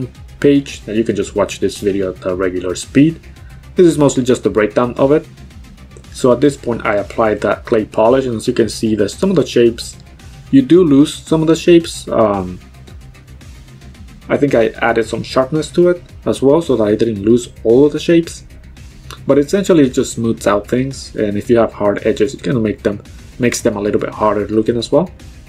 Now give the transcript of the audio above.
page, and you can just watch this video at a regular speed. This is mostly just a breakdown of it. So at this point I applied that clay polish, and as you can see that some of the shapes, you do lose some of the shapes. I think I added some sharpness to it as well so that I didn't lose all of the shapes. But essentially it just smooths out things, and if you have hard edges it kind of makes them a little bit harder looking as well.